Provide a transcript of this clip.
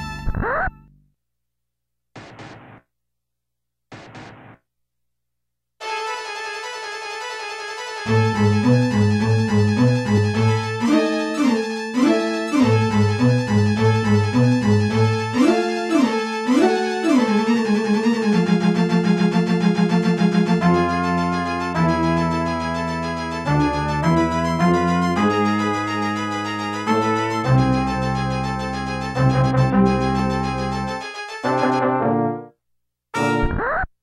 (no speech)